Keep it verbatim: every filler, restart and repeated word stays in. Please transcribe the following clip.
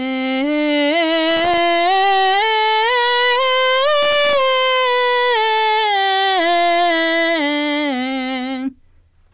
(no speech)